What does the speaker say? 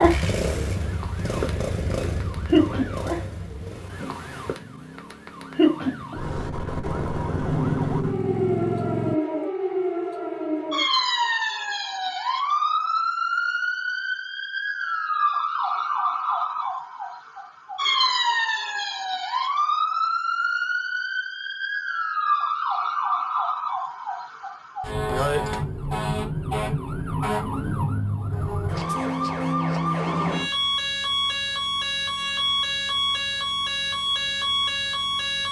(no speech)